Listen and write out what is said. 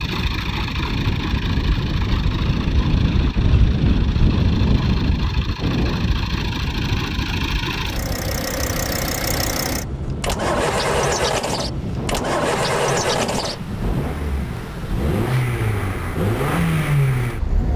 (no speech)